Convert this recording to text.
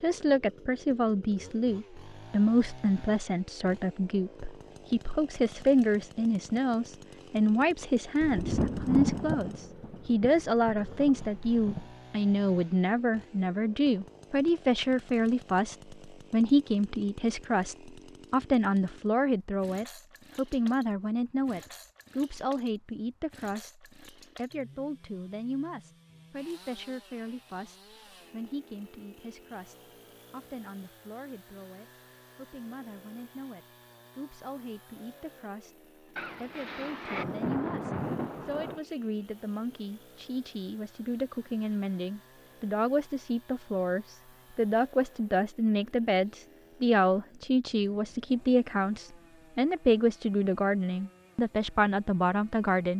Just look at Percival B's loop, the most unpleasant sort of goop. He pokes his fingers in his nose and wipes his hands on his clothes. He does a lot of things that you, I know, would never do. Freddy Fisher fairly fussed when he came to eat his crust. Often on the floor he'd throw it, hoping Mother wouldn't know it. Oops all hate to eat the crust. If you're told to, then you must. Freddy Fisher fairly fussed when he came to eat his crust. Often on the floor he'd throw it, hoping Mother wouldn't know it. Oops all hate to eat the crust. If you're told to, then you must. So it was agreed that the monkey, Chi-Chi, was to do the cooking and mending, the dog was to sweep the floors, the duck was to dust and make the beds, the owl, Chi-Chi, was to keep the accounts, and the pig was to do the gardening. The fish pond at the bottom of the garden